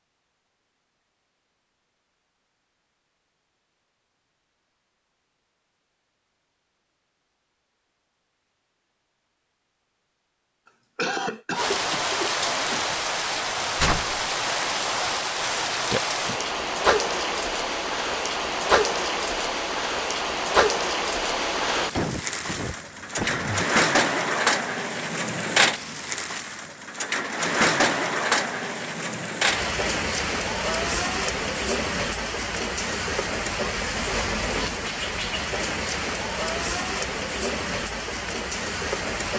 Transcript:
(no speech)